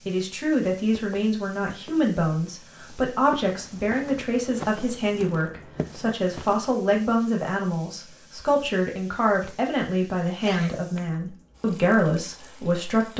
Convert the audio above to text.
It is true that these remains were not human bones, but objects bearing the traces of his handiwork, such as fossil leg bones of animals, sculptured and carved evidently by the hand of man. Garrulus was struck